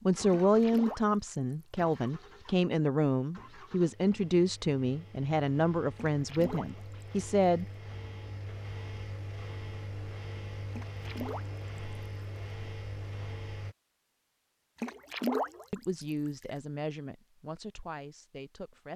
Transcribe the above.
When Sir William Thompson Kelvin came in the room, he was introduced to me and had a number of friends with him. He said, it was used as a measurement. Once or twice they took fresh